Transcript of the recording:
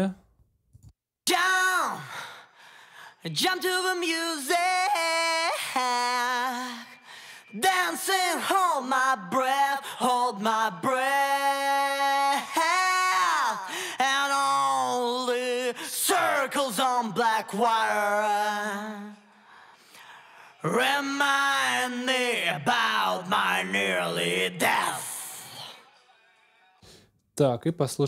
Jump to the music, dancing, hold my breath, and only circles on black wire remind me about my nearly death. Так, и послушаем.